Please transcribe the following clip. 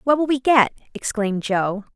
"What will we get?" exclaimed Joe.